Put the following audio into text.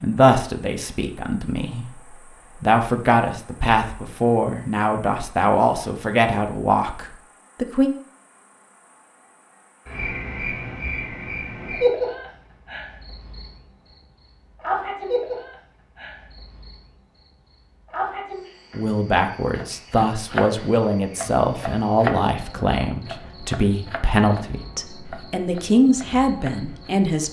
And thus did they speak unto me: Thou forgottest the path before, now dost thou also forget how to walk. The queen... Will backwards thus was willing itself, and all life claimed to be penalty. And the king's had been, and his